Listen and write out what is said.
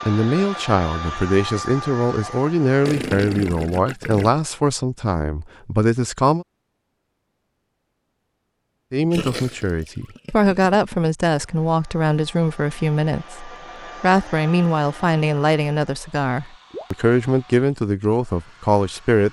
In the male child, the predaceous interval is ordinarily fairly well-marked and lasts for some time, but it is common attainment of maturity. Farho got up from his desk and walked around his room for a few minutes. Rathbury, meanwhile, finding and lighting another cigar. Encouragement given to the growth of college spirit